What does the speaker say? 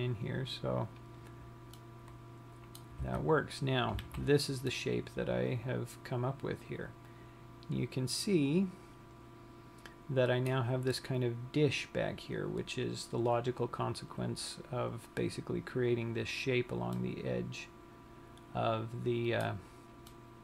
in here, so that works. Now, this is the shape that I have come up with here. You can see that I now have this kind of dish back here, which is the logical consequence of basically creating this shape along the edge of the